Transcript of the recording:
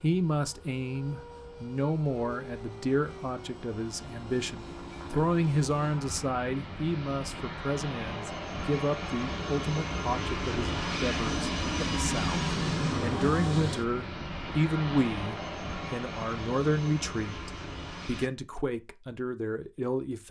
He must aim no more at the dear object of his ambition. Throwing his arms aside, he must, for present ends, give up the ultimate object of his endeavors of the South. And during winter, even we, in our northern retreat, begin to quake under their ill effects.